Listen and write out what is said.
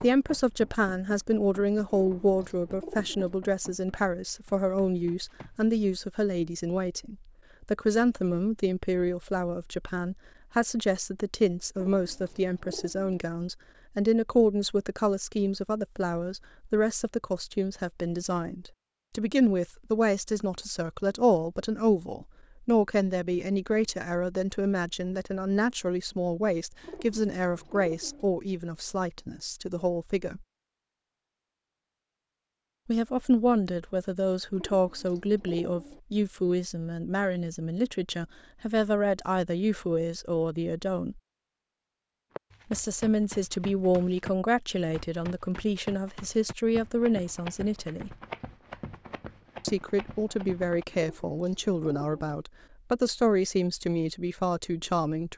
The Empress of Japan has been ordering a whole wardrobe of fashionable dresses in Paris for her own use and the use of her ladies-in-waiting. The chrysanthemum, the imperial flower of Japan, has suggested the tints of most of the Empress's own gowns, and in accordance with the colour schemes of other flowers, the rest of the costumes have been designed. To begin with, the waist is not a circle at all, but an oval, nor can there be any greater error than to imagine that an unnaturally small waist gives an air of grace, or even of slightness, to the whole figure. We have often wondered whether those who talk so glibly of Euphuism and Marinism in literature have ever read either Euphues or the Adone. Mr. Symonds is to be warmly congratulated on the completion of his History of the Renaissance in Italy. Secret ought to be very careful when children are about, but the story seems to me to be far too charming to